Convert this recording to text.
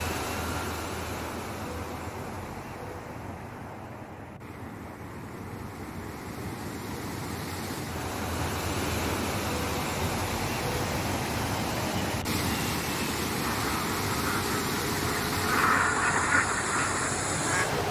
(no speech)